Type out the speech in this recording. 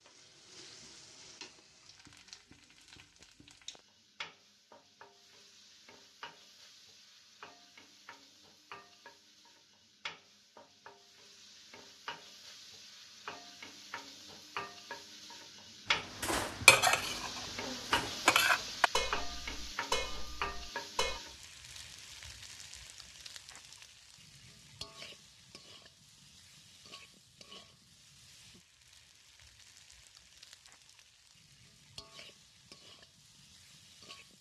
(no speech)